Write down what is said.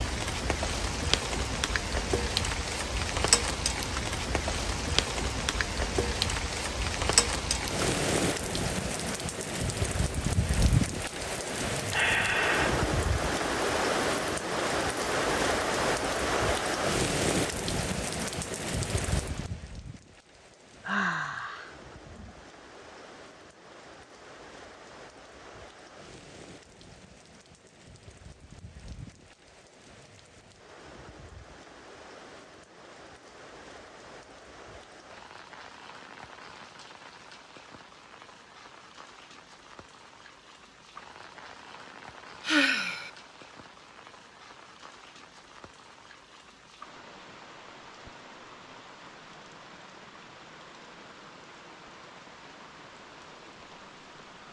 (no speech)